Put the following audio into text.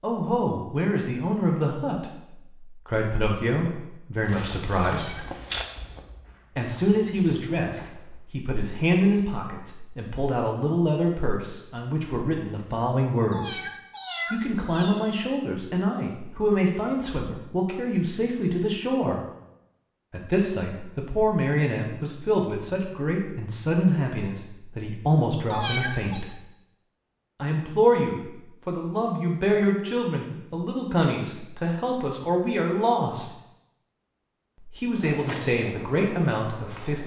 "Oho! Where is the owner of the hut?" cried Pinocchio, very much surprised. As soon as he was dressed he put his hands in his pockets and pulled out a little leather purse on which were written the following words: "You can climb on my shoulders, and I, who am a fine swimmer, will carry you safely to the shore." At this sight the poor Marionette was filled with such great and sudden happiness that he almost dropped in a faint. "I implore you, for the love you bear your children, the little tunnies, to help us or we are lost." He was able to save the great amount of 50